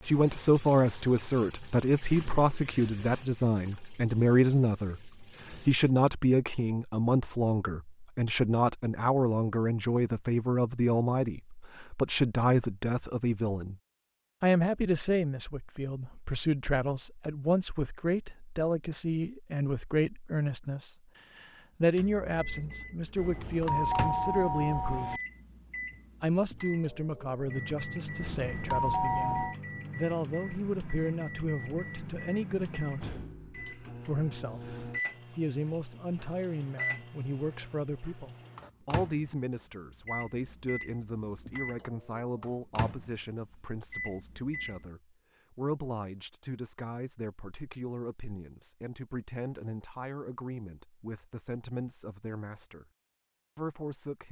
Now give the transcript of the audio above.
She went so far as to assert that if he prosecuted that design and married another, he should not be a king a month longer, and should not an hour longer enjoy the favor of the Almighty, but should die the death of a villain. I am happy to say, Miss Wickfield, pursued Traddles, at once with great delicacy and with great earnestness, that in your absence Mr. Wickfield has considerably improved. I must do Mr. Micawber the justice to say, Traddles began, that although he would appear not to have worked to any good account for himself, he is a most untiring man when he works for other people. All these ministers, while they stood in the most irreconcilable opposition of principles to each other, were obliged to disguise their particular opinions, and to pretend an entire agreement with the sentiments of their master. Never forsook